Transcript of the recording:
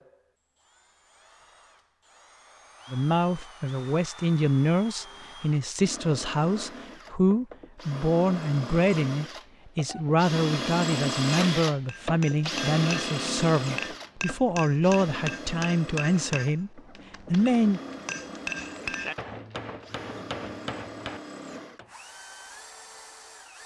The mouth of a West Indian nurse in his sister's house who, born and bred in it, is rather regarded as a member of the family than as a servant. Before our Lord had time to answer him, the man